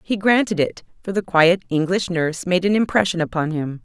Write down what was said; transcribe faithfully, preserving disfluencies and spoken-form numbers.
He granted it, for the quiet English nurse made an impression upon him.